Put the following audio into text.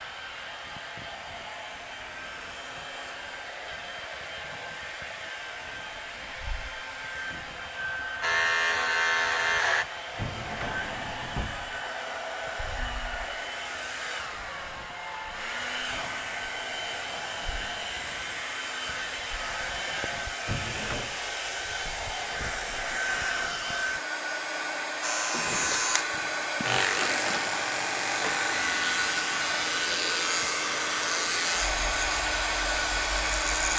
(no speech)